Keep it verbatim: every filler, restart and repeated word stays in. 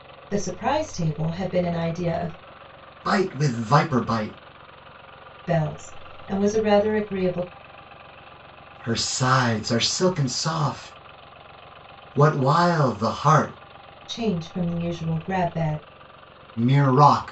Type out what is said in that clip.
The surprise table had been an idea of Bite with Viper Bite bells, and was a rather agreeable. Her sides are silken soft. What while the heart changed from the usual grab bag. Mere rock